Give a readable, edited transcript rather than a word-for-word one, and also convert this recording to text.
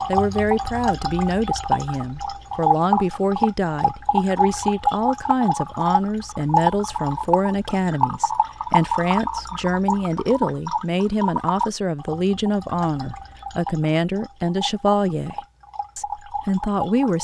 They were very proud to be noticed by him, for long before he died, he had received all kinds of honors and medals from foreign academies, and France, Germany, and Italy made him an officer of the Legion of Honor, a commander, and a chevalier, and thought we were